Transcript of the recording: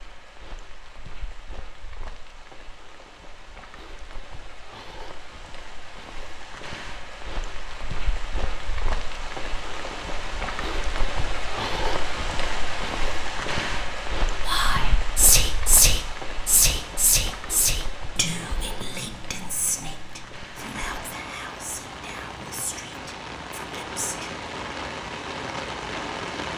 (no speech)